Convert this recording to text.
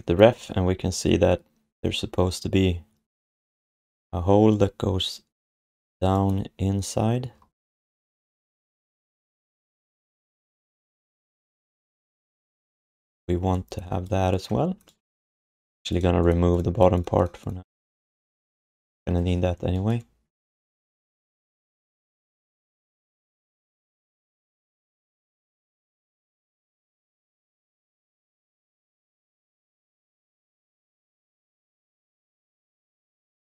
the ref and we can see that there's supposed to be a hole that goes down inside. We want to have that as well. Actually gonna remove the bottom part for now. Gonna need that anyway.